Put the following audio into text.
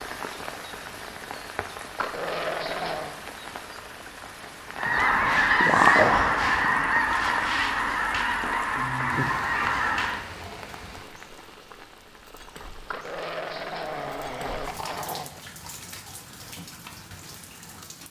(no speech)